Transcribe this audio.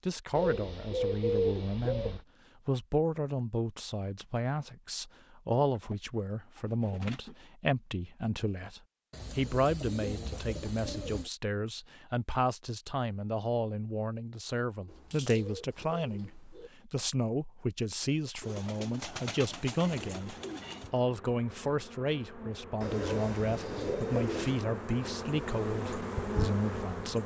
This corridor, as the reader will remember, was bordered on both sides by attics, all of which were, for the moment, empty and to let. He bribed a maid to take the message upstairs, and passed his time in the hall in warning the servant. The day was declining. The snow, which had ceased for a moment, had just begun again. "All's going first rate," responded Jondrette, "but my feet are beastly cold," as in advance of